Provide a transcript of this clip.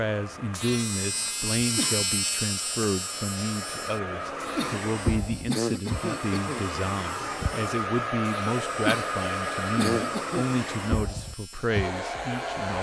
Whereas in doing this, blame shall be transferred from me to others. It will be the incident of the design, as it would be most gratifying to me only to notice for praise each and all